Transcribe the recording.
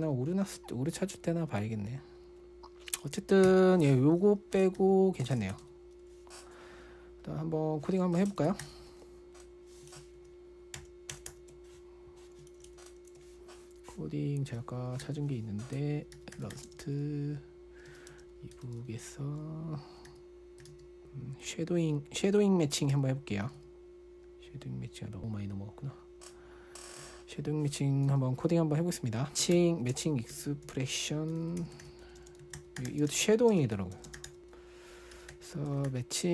오르 차줄 때나 봐야겠네. 어쨌든 예, 요거 빼고 괜찮네요. 일단 한번 코딩 한번 해볼까요? 코딩 제가 아까 찾은 게 있는데 러스트 이북에서 쉐도잉 매칭 한번 해볼게요. 쉐도잉 매칭이 너무 많이 넘어갔구나. 쉐도잉 매칭 한번 코딩 한번 해보겠습니다. 매칭 익스프레션, 이것도 쉐도잉이더라고요. 그래서 매칭